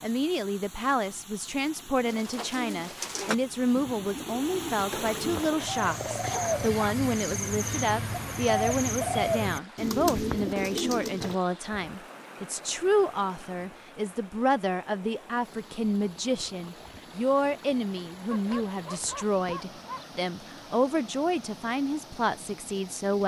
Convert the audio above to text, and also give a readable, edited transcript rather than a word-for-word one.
Immediately the palace was transported into China, and its removal was only felt by two little shocks, the one when it was lifted up, the other when it was set down, and both in a very short interval of time. Its true author is the brother of the African magician, your enemy whom you have destroyed. Them overjoyed to find his plot succeed so well.